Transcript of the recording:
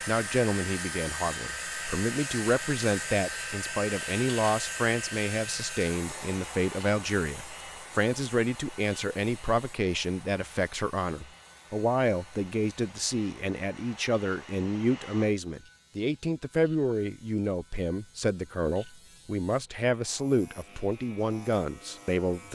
Now, gentlemen, he began haughtily, permit me to represent that, in spite of any loss France may have sustained in the fate of Algeria, France is ready to answer any provocation that affects her honor. A while they gazed at the sea and at each other in mute amazement. The 18th of February, you know, Pym, said the colonel. We must have a salute of 21 guns. They will